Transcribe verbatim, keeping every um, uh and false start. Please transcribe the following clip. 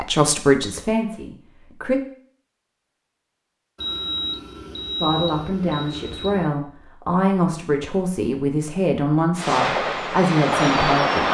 Trustbridge is fancy. Crick sidled up and down the ship's rail, eyeing Osterbridge Horsey with his head on one side, as he had seen Penelope.